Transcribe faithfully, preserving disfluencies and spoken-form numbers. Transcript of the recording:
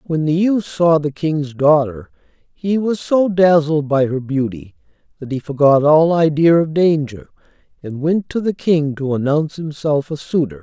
When the youth saw the king's daughter, he was so dazzled by her beauty that he forgot all idea of danger, and went to the king to announce himself a suitor.